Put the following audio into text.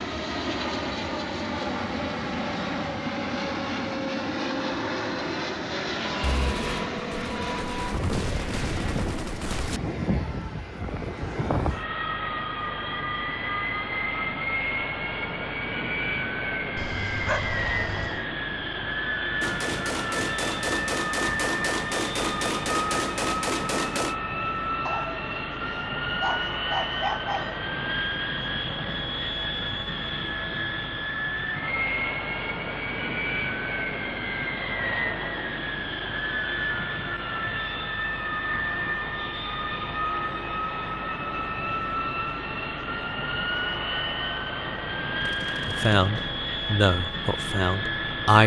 Found? No, not found.